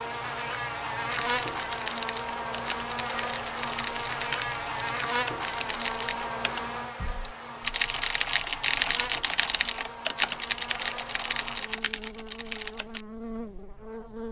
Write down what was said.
(no speech)